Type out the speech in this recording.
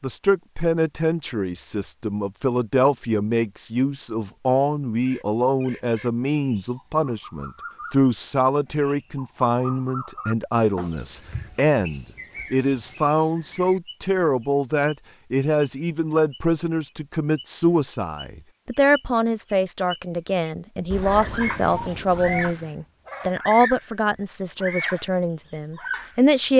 The strict penitentiary system of Philadelphia makes use of ennui alone as a means of punishment, through solitary confinement and idleness, and it is found so terrible that it has even led prisoners to commit suicide. But thereupon his face darkened again, and he lost himself in troubled musing, that an all but forgotten sister was returning to them, and that she